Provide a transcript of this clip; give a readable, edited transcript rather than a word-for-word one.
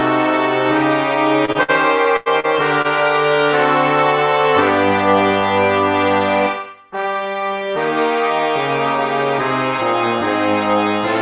(no speech)